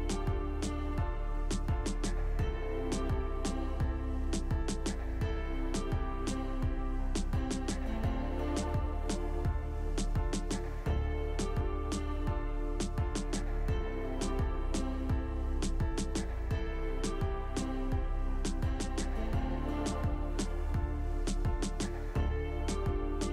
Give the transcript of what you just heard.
(no speech)